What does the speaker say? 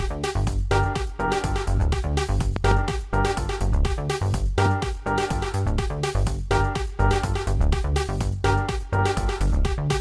(no speech)